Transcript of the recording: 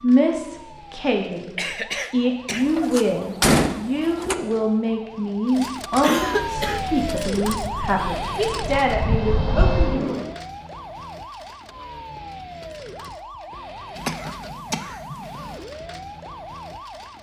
Miss Katie, if you will make me unspeakably happy. He stared at me with open mouth.